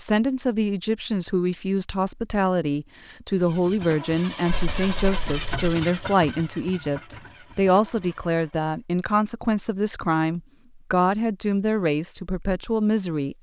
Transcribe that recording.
descendants of the Egyptians who refused hospitality to the Holy Virgin and to Saint Joseph during their flight into Egypt. They also declared that, in consequence of this crime, God had doomed their race to perpetual misery